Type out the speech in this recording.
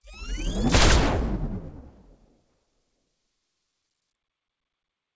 (no speech)